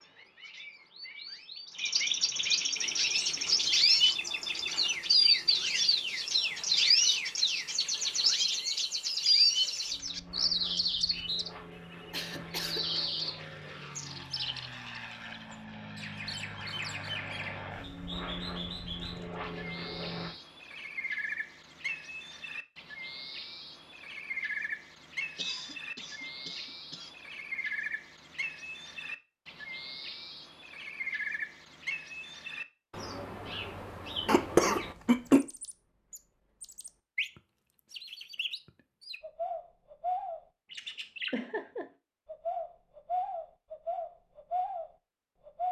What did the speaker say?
(no speech)